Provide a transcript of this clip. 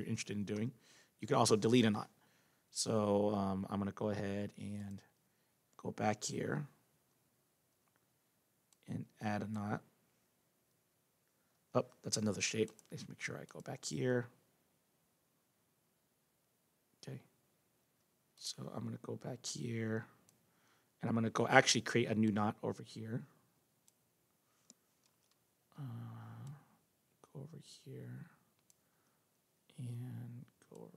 you're interested in doing. You can also delete a knot. So I'm going to go ahead and go back here and add a knot. Oh, that's another shape. Let's make sure I go back here. Okay. So I'm going to go back here. And I'm going to go actually create a new knot over here. Go over here. And go over